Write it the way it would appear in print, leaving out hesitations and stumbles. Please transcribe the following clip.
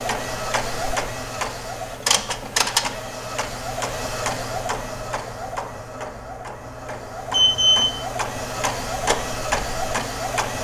(no speech)